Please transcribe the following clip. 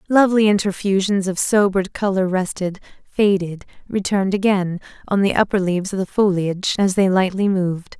Lovely interfusions of sobered color rested, faded, returned again, on the upper leaves of the foliage as they lightly moved.